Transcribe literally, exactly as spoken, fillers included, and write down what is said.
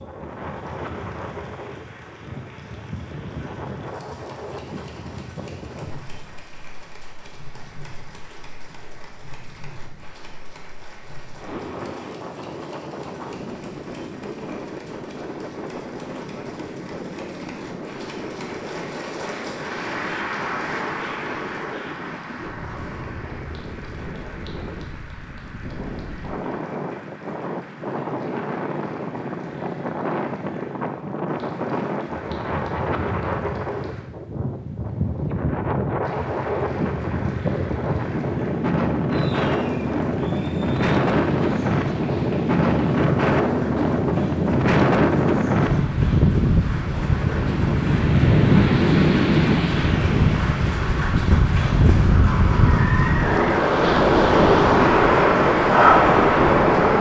(no speech)